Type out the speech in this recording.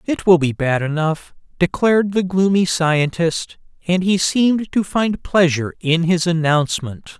"It will be bad enough," declared the gloomy scientist, and he seemed to find pleasure in his announcement.